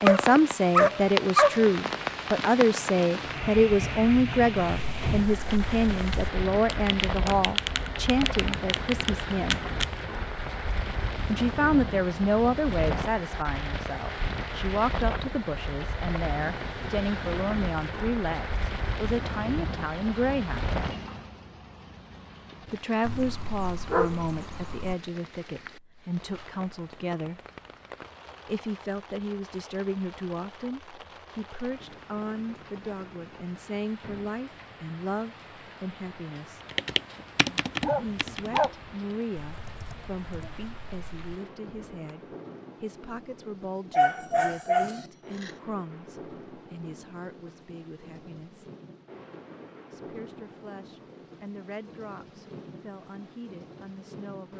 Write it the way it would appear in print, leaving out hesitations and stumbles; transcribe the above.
and some say that it was true, but others say that it was only Gregor and his companions at the lower end of the hall, chanting their Christmas hymn. When she found that there was no other way of satisfying herself, she walked up to the bushes, and there, standing forlornly on 3 legs, was a tiny Italian greyhound. The travelers paused for a moment at the edge of the thicket, and took counsel together. If he felt that he was disturbing her too often, he perched on the dogwood and sang for life and love and happiness. He swept Maria from her feet as he lifted his head. His pockets were bulgy with wheat and crumbs, and his heart was big with happiness. Pierced her flesh, and the red drops fell unheeded on the snow of her